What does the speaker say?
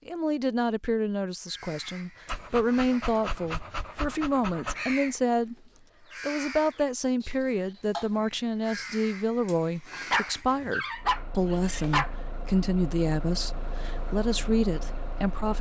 Emily did not appear to notice this question, but remained thoughtful for a few moments, and then said, "It was about that same period that the Marchioness de Villeroi expired." "Bless him!" continued the abbess. "Let us read it, and profit